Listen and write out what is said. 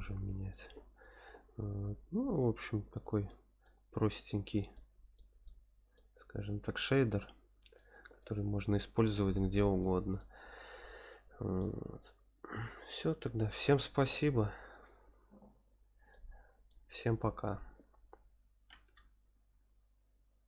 можем менять. Ну, в общем, такой простенький, скажем так, шейдер, который можно использовать где угодно. Вот. Все, тогда всем спасибо. Всем пока.